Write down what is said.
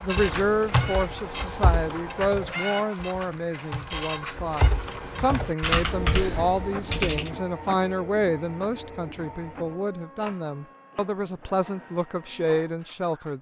The reserve force of society grows more and more amazing to one's thought. Something made them do all these things in a finer way than most country people would have done them. There was a pleasant look of shade and shelter